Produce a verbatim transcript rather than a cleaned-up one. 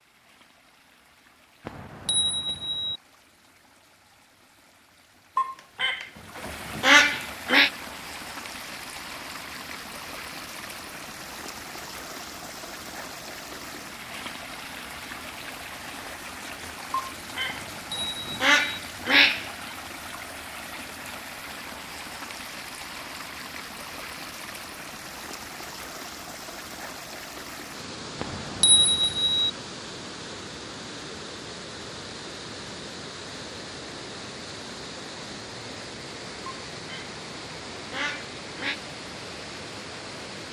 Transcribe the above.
(no speech)